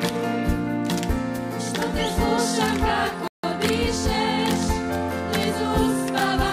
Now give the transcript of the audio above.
(no speech)